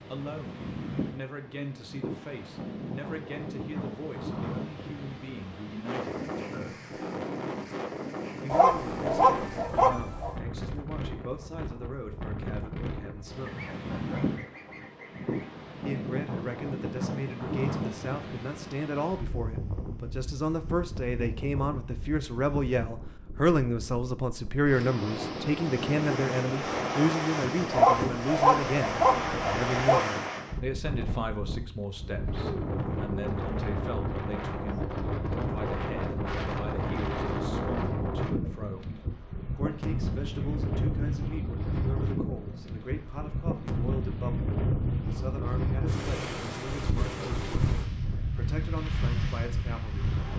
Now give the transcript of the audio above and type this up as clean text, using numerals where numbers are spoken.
alone, never again to see the face, never again to hear the voice of the only human being who united him to her. He wheeled his car. Excuse me watching both sides of the road for a cab of Brookhaven smoke. He and Grant had reckoned that the decimated brigades of the South could not stand at all before him, but just as on the first day they came on with the fierce rebel yell, hurling themselves upon superior numbers, taking the cannon of their enemy, losing them and retaking them and losing them again, and never yielding. They ascended 5 or 6 more steps, and then Dante felt that they took him not by the head, but by the heels, and swung him to and fro. Corn cakes, vegetables, and 2 kinds of meat were cooking over the coals, and a great pot of coffee boiled and bubbled. The Southern army had its way, pursuing its march northward, protected on the flanks by its cavalry.